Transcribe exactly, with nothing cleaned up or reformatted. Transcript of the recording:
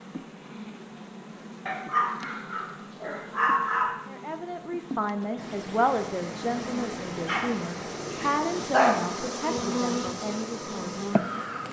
Their evident refinement, as well as their gentleness and good humor, had until now protected them from any reproach.